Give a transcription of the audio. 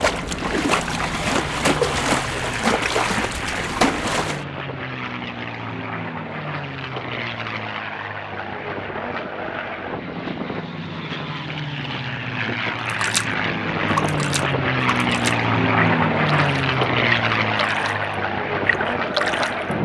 (no speech)